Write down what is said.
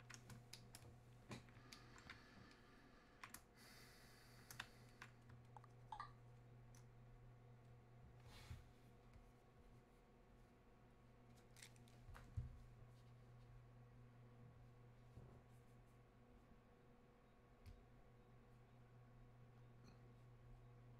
(no speech)